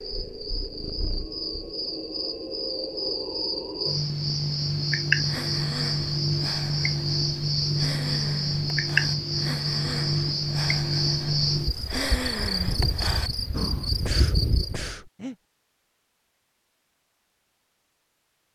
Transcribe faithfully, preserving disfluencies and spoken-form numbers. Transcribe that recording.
(no speech)